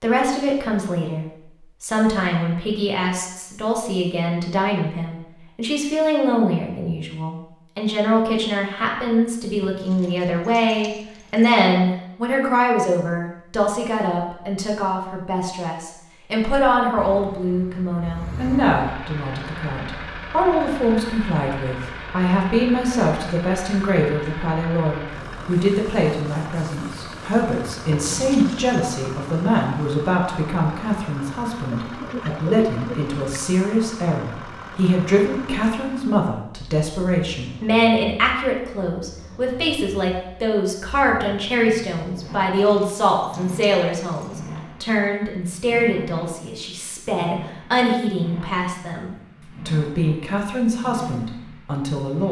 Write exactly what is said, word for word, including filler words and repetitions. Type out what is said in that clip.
The rest of it comes later, sometime when Piggy asks Dulcie again to dine with him, and she's feeling lonelier than usual, and General Kitchener happens to be looking the other way, and then, when her cry was over, Dulcie got up and took off her best dress and put on her old blue kimono. "And now," demanded the Count, "are all the forms complied with? I have been myself to the best engraver of the Palais Royal, who did the plate in my presence. Herbert's insane jealousy of the man who was about to become Catherine's husband had led him into a serious error. He had driven Catherine's mother to desperation." Men in accurate clothes, with faces like those carved on cherry stones by the old salts and sailors' homes, turned and stared at Dulcie as she sped, unheeding, past them. To have been Catherine's husband until the law